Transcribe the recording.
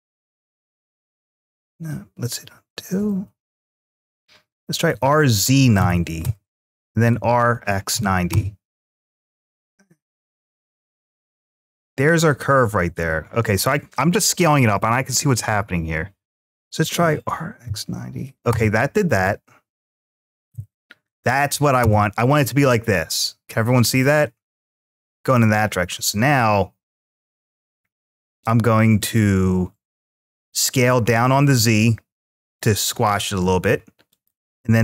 No, let's hit on 2. Let's try RZ90, and then RX90. There's our curve right there. Okay, so I'm just scaling it up, and I can see what's happening here. So let's try RX90. Okay, that did that. That's what I want. I want it to be like this. Can everyone see that? Going in that direction. So now I'm going to scale down on the Z to squash it a little bit.